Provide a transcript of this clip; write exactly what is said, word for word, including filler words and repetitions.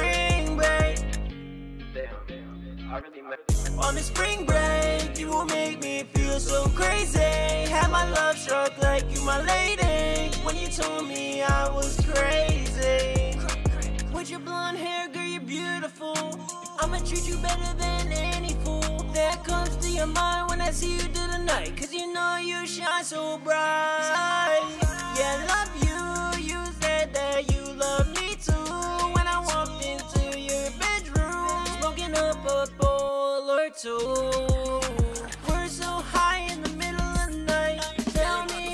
spring break. Damn, damn, I really meant. On the spring break, you will make me feel so crazy. Had my love struck like you my lady. When you told me I was crazy. With your blonde hair, girl, you're beautiful. I'ma treat you better than any fool that comes to your mind when I see you through the night. Cause you know you shine so bright. Yeah, I love you. You said that you love me too. When I walked into your bedroom, smoking up a bowl or two. We're so high in the middle of the night. Tell me